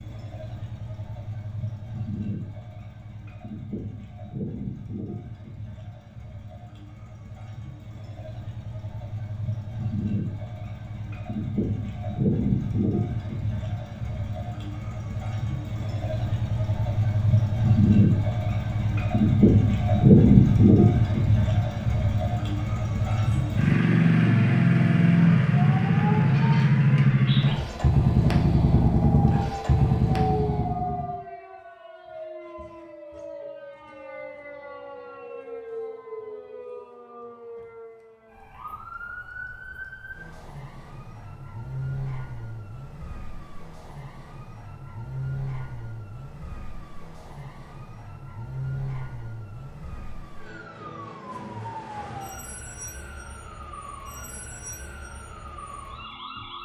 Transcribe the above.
(no speech)